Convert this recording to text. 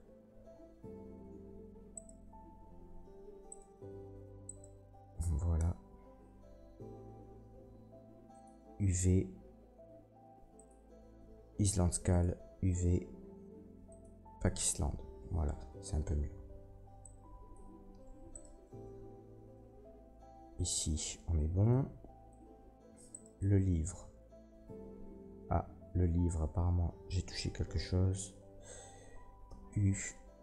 Voilà. UV. Islandscal, UV. Pakisland. Voilà, c'est un peu mieux. Ici, on est bon. Le livre. Ah, le livre, apparemment, j'ai touché quelque chose. U.